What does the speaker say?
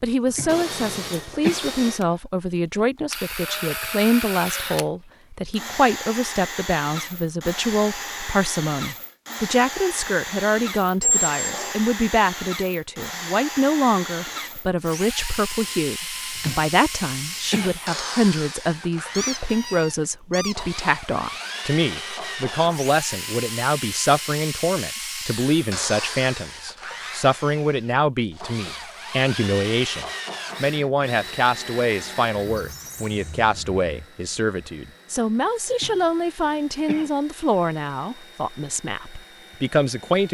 but he was so excessively pleased with himself over the adroitness with which he had claimed the last hole that he quite overstepped the bounds of his habitual parsimony. The jacket and skirt had already gone to the dyer's, and would be back in a day or two, white no longer, but of a rich purple hue, and by that time she would have hundreds of these little pink roses ready to be tacked on. To me, the convalescent would it now be suffering and torment to believe in such phantoms. Suffering would it now be to me, and humiliation. Many a one hath cast away his final worth, when he hath cast away his servitude. So Mousie shall only find tins on the floor now, thought Miss Mapp. Becomes acquainted